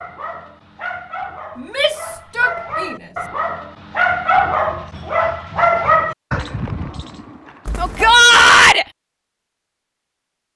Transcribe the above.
Mr. Penis! Oh God!